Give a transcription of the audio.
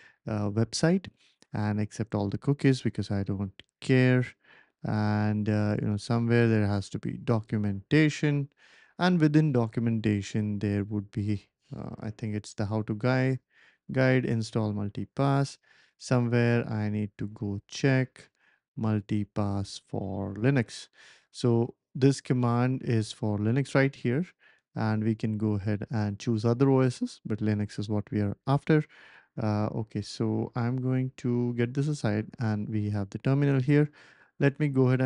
website and accept all the cookies because I don't care. And somewhere there has to be documentation, and within documentation there would be I think it's the how to guide install multipass. Somewhere I need to go check multipass for Linux. So this command is for Linux right here, and we can go ahead and choose other OSs, but Linux is what we are after. Okay, so I'm going to get this aside, and we have the terminal here. Let me go ahead